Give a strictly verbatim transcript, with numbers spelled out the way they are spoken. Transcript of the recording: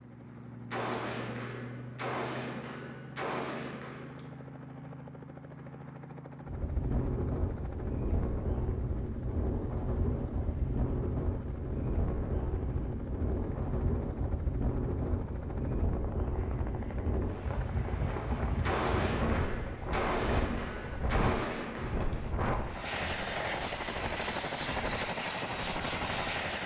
(no speech)